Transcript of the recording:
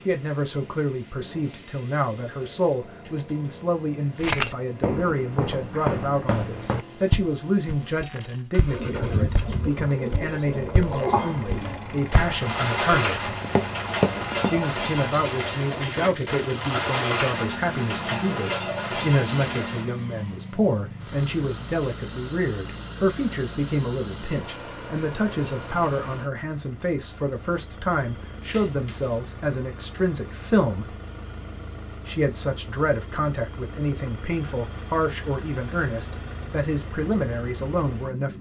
She had never so clearly perceived till now that her soul was being slowly invaded by a delirium which had brought about all this, that she was losing judgment and dignity under it, becoming an animated impulse only, a passion unincarnate. Things came about which made me doubt if it would be for my daughter's happiness to do this, inasmuch as the young man was poor, and she was delicately reared. Her features became a little pinched, and the touches of powder on her handsome face for the first time showed themselves as an extrinsic film. She had such dread of contact with anything painful, harsh, or even earnest, that his preliminaries alone were enough